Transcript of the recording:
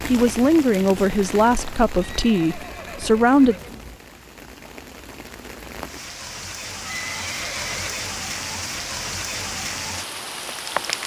He was lingering over his last cup of tea, surrounded